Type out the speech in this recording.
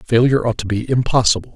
Failure ought to be impossible.